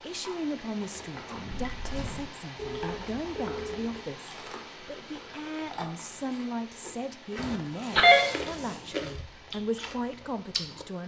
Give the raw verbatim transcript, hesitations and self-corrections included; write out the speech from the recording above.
Issuing upon the street, Dactyl said something about going back to the office, but the air and sunlight said he never latchkey and was quite competent to